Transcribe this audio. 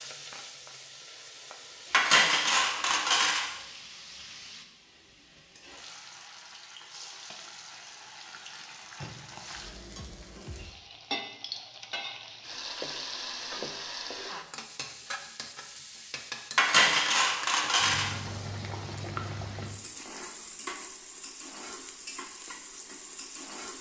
(no speech)